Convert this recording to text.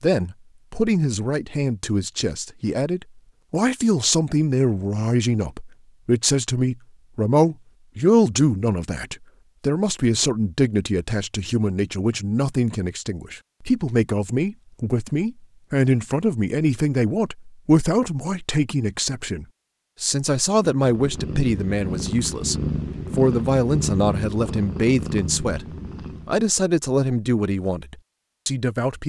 Then, putting his right hand to his chest, he added, "I feel something there rising up. It says to me, 'Rameau, you'll do none of that.' There must be a certain dignity attached to human nature which nothing can extinguish. People make of me, with me, and in front of me anything they want, without my taking exception." Since I saw that my wish to pity the man was useless, for the violin sonata had left him bathed in sweat, I decided to let him do what he wanted. See devout people